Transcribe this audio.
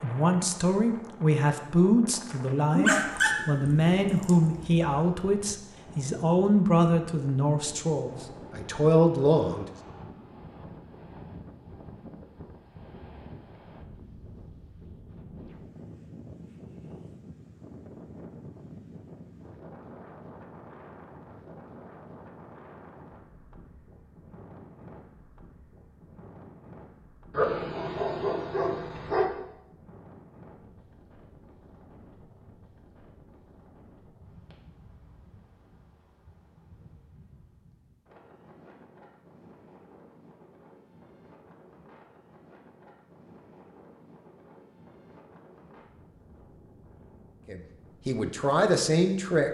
In one story, we have Boots to the life, when the man whom he outwits his own brother to the North Trolls. I toiled long. He would try the same trick